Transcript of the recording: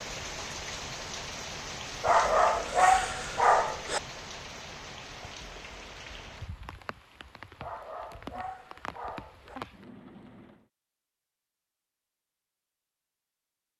(no speech)